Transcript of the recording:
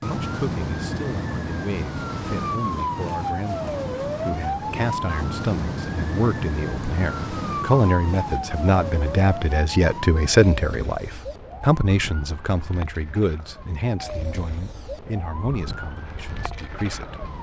and much cooking is still on in ways fit only for our grandfathers, who had cast-iron stomachs and worked in the open air. Culinary methods have not been adapted as yet to a sedentary life. Combinations of complementary goods enhance the enjoyment. Inharmonious combinations decrease it.